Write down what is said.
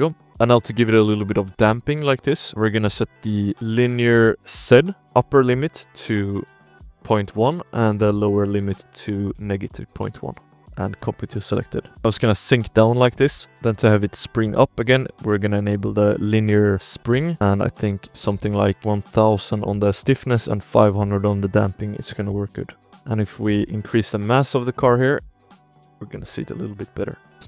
go. And now to give it a little bit of damping like this, we're gonna set the linear Z upper limit to 0.1 and the lower limit to -0.1 and copy to selected. I was gonna sink down like this. Then to have it spring up again, we're gonna enable the linear spring, and I think something like 1000 on the stiffness and 500 on the damping is gonna work good. And if we increase the mass of the car here, we're gonna see it a little bit better.